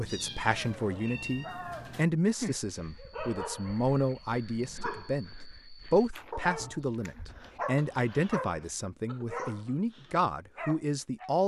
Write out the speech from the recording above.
with its passion for unity, and mysticism with its mono-ideistic bent, both pass to the limit and identify the something with a unique God who is the all